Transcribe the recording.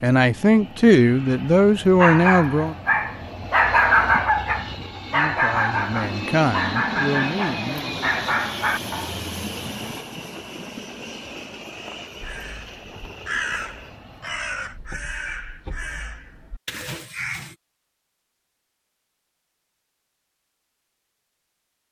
And I think, too, that those who are now growing enterprise of mankind will need.